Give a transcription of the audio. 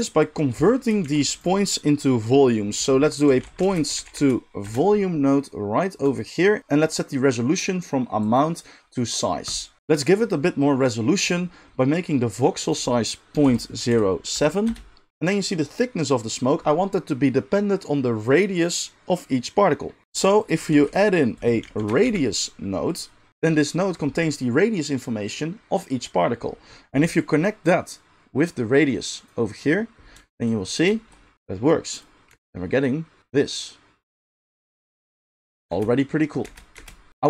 by converting these points into volumes. So let's do a points to volume node right over here, and let's set the resolution from amount to size. Let's give it a bit more resolution by making the voxel size 0.07. And then you see the thickness of the smoke. I want it to be dependent on the radius of each particle. So if you add in a radius node, then this node contains the radius information of each particle. And if you connect that with the radius over here, then you will see that works. And we're getting this. Already pretty cool. I